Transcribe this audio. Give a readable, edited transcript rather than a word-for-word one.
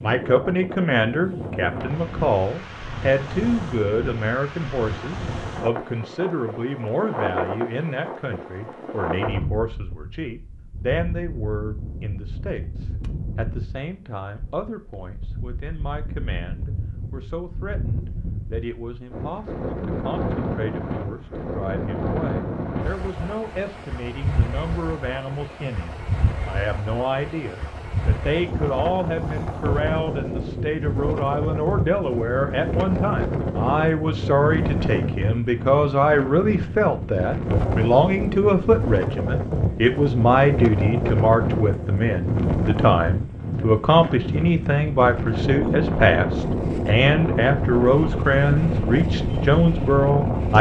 My company commander, Captain McCall, had 2 good American horses of considerably more value in that country, where native horses were cheap, than they were in the States. At the same time, other points within my command were so threatened that it was impossible to concentrate a force to drive him away. There was no estimating the number of animals in him. I have no idea that they could all have been corralled in the state of Rhode Island or Delaware at one time. I was sorry to take him because I really felt that, belonging to a foot regiment, it was my duty to march with the men, the time, to accomplish anything by pursuit as passed, and after Rosecrans reached Jonesboro,